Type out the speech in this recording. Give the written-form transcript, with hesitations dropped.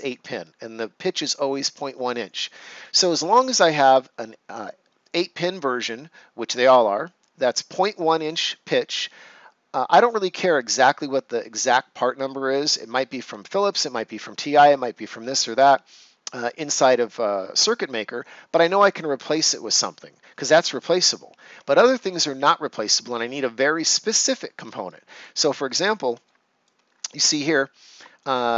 8-pin, and the pitch is always 0.1 inch. So as long as I have an 8-pin version, which they all are, that's 0.1 inch pitch. I don't really care exactly what the exact part number is. It might be from Philips, it might be from TI, it might be from this or that inside of Circuit Maker, but I know I can replace it with something because that's replaceable. But other things are not replaceable, and I need a very specific component. So for example, you see here,